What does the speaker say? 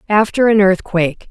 After an earthquake,